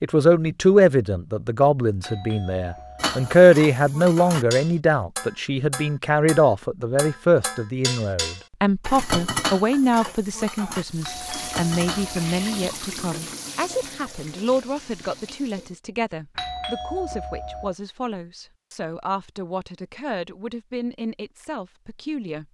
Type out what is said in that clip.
It was only too evident that the goblins had been there, and Curdie had no longer any doubt that she had been carried off at the very first of the inroad. And Papa, away now for the second Christmas, and maybe for many yet to come. As it happened, Lord Rufford got the two letters together, the cause of which was as follows. So, after what had occurred, would have been in itself peculiar.